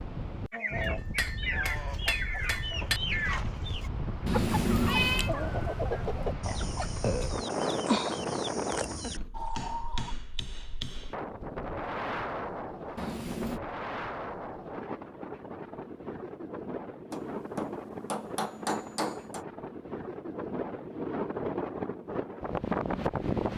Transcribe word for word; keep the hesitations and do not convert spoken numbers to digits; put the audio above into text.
(no speech)